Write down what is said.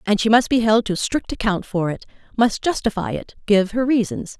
and she must be held to strict account for it, must justify it, give her reasons.